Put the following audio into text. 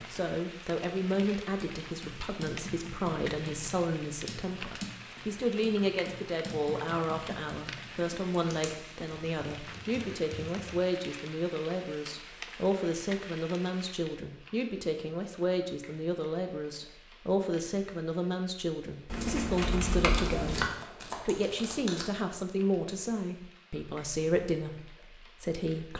So, though every moment added to his repugnance, his pride, and his sullenness of temper, he stood leaning against the dead wall hour after hour, first on one leg, then on the other. You'd be taking less wages than the other labourers, all for the sake of another man's children. You'd be taking less wages than the other labourers, all for the sake of another man's children. Mrs. Thornton stood up to go, but yet she seemed to have something more to say. People I see her at dinner, said he,